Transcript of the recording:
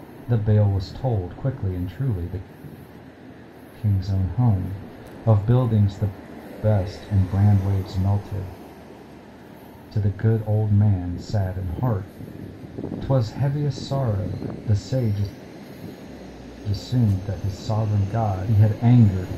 The bale was told quickly and truly, the king's own home. Of buildings the best and brand waves melted. To the good old man, sad in heart, 'twas heaviest sorrow. The sage assumed that his sovereign God he had angered